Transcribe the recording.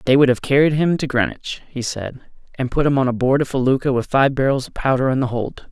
"They would have carried him to Greenwich," he said, "and put him on board a felucca with 5 barrels of powder in the hold.